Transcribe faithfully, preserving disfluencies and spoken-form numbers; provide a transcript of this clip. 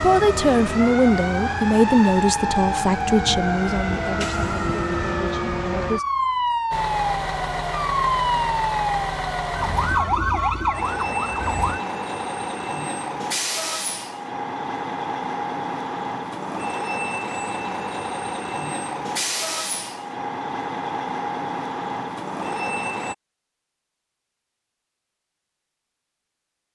Before they turned from the window, he made them notice the tall factory chimneys on the other side of the river, which he had his...